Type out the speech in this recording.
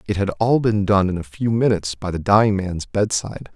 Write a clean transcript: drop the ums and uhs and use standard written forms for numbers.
It had all been done in a few minutes by the dying man's bedside.